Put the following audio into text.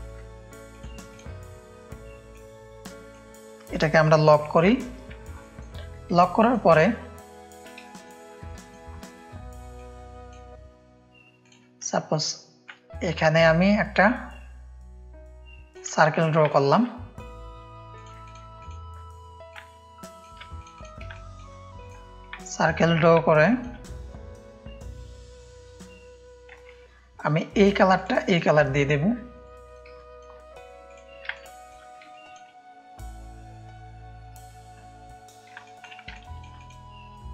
এটাকে আমরা লক করি। লক করার পরে সাপোজ এখানে আমি একটা সার্কেল ড্র করলাম। সার্কেল ড্র করে আমি এই কালারটা এই কালার দিয়ে দেব।